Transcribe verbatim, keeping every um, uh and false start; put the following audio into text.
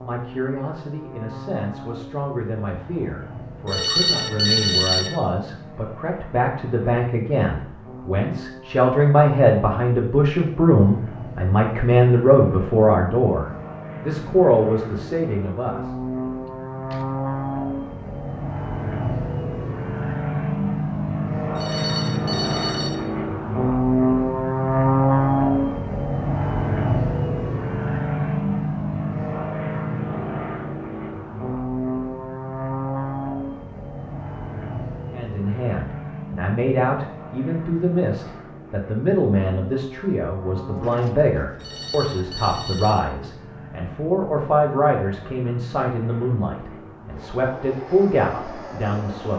My curiosity, in a sense, was stronger than my fear, for I could not remain where I was, but crept back to the bank again, whence, sheltering my head behind a bush of broom, I might command the road before our door. This quarrel was the saving of us. Hand in hand, and I made out, even through the mist, that the middleman of this trio was the blind beggar. Horses topped the rise, and four or five riders came in sight in the moonlight, and swept at full gallop down the slope.